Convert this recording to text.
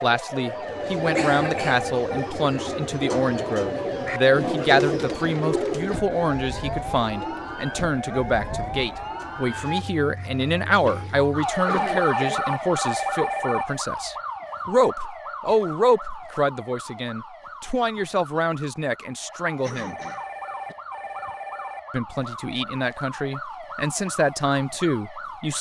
Lastly, he went round the castle and plunged into the orange grove. There he gathered the 3 most beautiful oranges he could find and turned to go back to the gate. Wait for me here, and in an hour I will return with carriages and horses fit for a princess. Rope! Oh, rope! Cried the voice again. Twine yourself round his neck and strangle him. Been plenty to eat in that country, and since that time, too,